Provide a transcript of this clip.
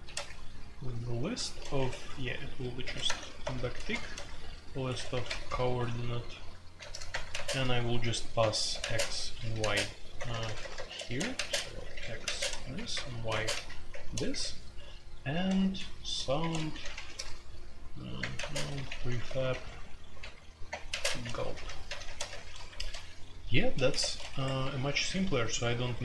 with the list of, yeah, it will be just backtick, list of coordinate, and I will just pass x and y here, so x this and y this, and sound prefab gulp. Yeah, that's much simpler, so I don't